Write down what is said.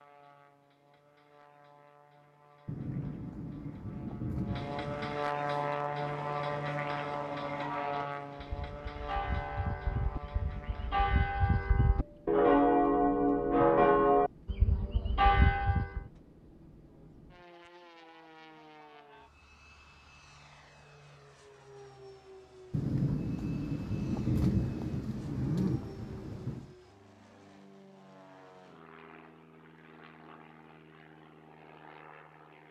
(no speech)